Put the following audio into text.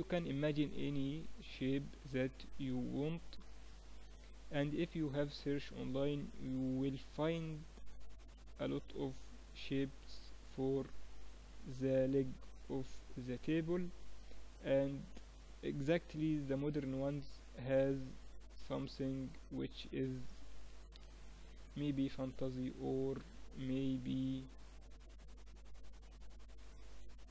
You can imagine any shape that you want, and if you have search online you will find a lot of shapes for the leg of the table, and exactly the modern ones has something which is maybe fantasy or maybe